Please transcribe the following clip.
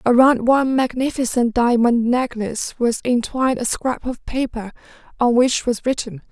Around one magnificent diamond necklace was entwined a scrap of paper on which was written,